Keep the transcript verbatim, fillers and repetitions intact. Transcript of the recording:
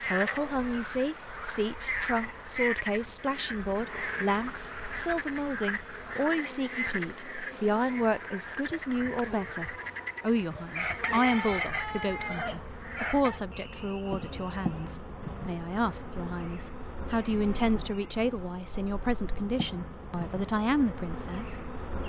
Coracle hung, you see. Seat, trunk, sword case, splashing board, lamps, silver moulding, all you see complete. The ironwork as good as new or better. Oh, your highness, I am Baldos, the goat hunter, a poor subject for reward at your hands. May I ask, your highness, how do you intend to reach Edelweiss in your present condition? However, that I am the princess.